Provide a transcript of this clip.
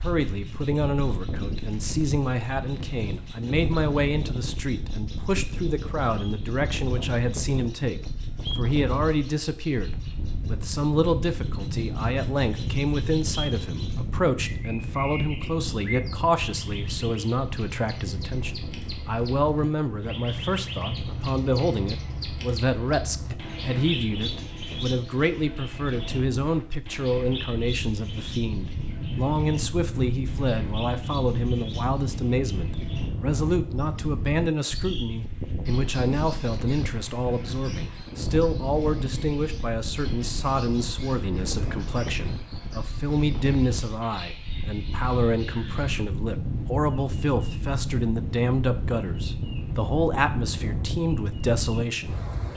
Hurriedly putting on an overcoat, and seizing my hat and cane, I made my way into the street, and pushed through the crowd in the direction which I had seen him take, for he had already disappeared. With some little difficulty I at length came within sight of him, approached, and followed him closely, yet cautiously, so as not to attract his attention. I well remember that my first thought, upon beholding it, was that Retzch, had he viewed it, would have greatly preferred it to his own pictorial incarnations of the fiend. Long and swiftly he fled, while I followed him in the wildest amazement, resolute not to abandon a scrutiny in which I now felt an interest all absorbing. Still all were distinguished by a certain sodden swarthiness of complexion, a filmy dimness of eye, and pallor and compression of lip. Horrible filth festered in the dammed up gutters. The whole atmosphere teemed with desolation.